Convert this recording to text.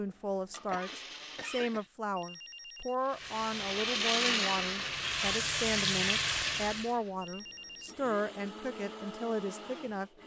spoonful of starch, same of flour. Pour on a little boiling water, let it stand a minute, add more water, stir and cook it until it is thick enough